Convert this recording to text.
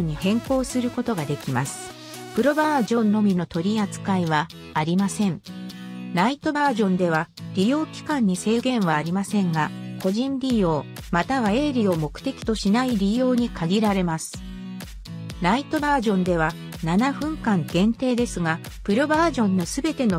に変更することができます。プロバージョンのみの取り扱いはありません。ライトバージョンでは利用期間に制限はありませんが、個人利用または営利を目的としない利用に限られます。ライトバージョンでは7分間限定ですが、プロバージョンのすべての